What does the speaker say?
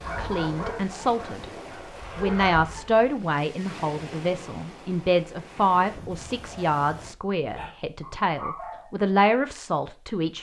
cleaned and salted, when they are stowed away in the hold of the vessel, in beds of 5 or 6 yards square, head to tail, with a layer of salt to each